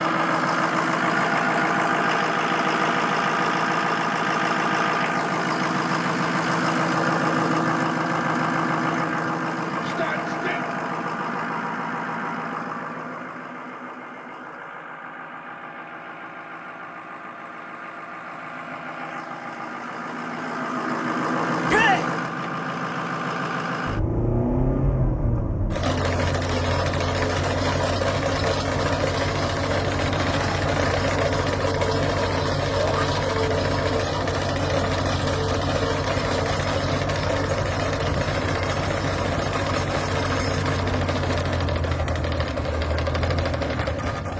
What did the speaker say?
(no speech)